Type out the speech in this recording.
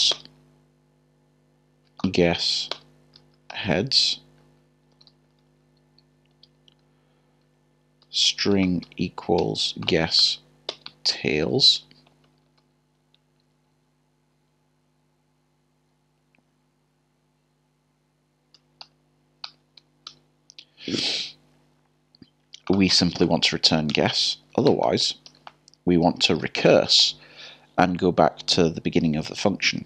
gas heads, string equals gas tails, we simply want to return gas. Otherwise, we want to recurse and go back to the beginning of the function.